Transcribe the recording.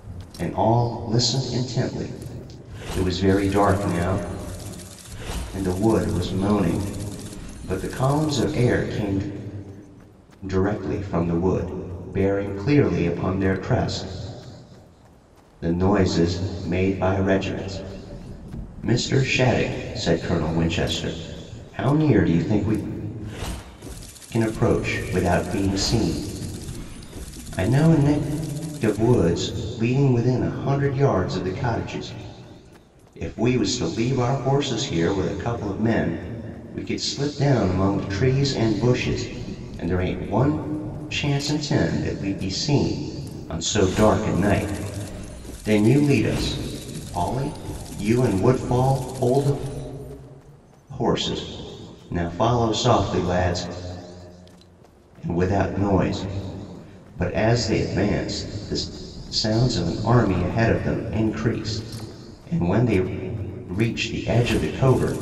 and all listened intently. It was very dark now, and the wood was moaning, but the columns of air came directly from the wood, bearing clearly upon their crest the noises made by regiments. "Mr. Shattuck," said Colonel Winchester, "how near do you think we can approach without being seen? I know a neck of woods leading within 100 yards of the cottages. If we was to leave our horses here with a couple of men, we could slip down among the trees and bushes, and there ain't one chance in 10 that we'd be seen on so dark a night. Then you lead us. Polly, you and Woodfall hold the horses. Now follow softly, lads, and without noise." But as they advanced, the sounds of an army ahead of them increased, and when they reached the edge of the covert,